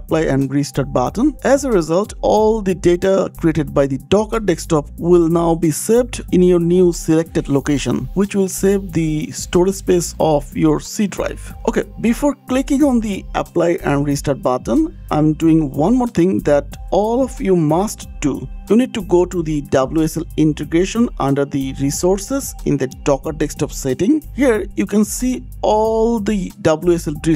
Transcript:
apply and restart button. As a result, all the data created by the Docker desktop will now be saved in your new selected location, which will save the storage space of your C drive. Okay, before clicking on the apply and restart button, I'm doing one more thing that all of you must do. You need to go to the WSL integration under the resources in the Docker desktop setting. Here you can see all the WSL